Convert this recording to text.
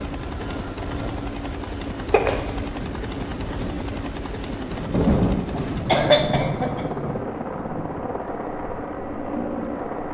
(no speech)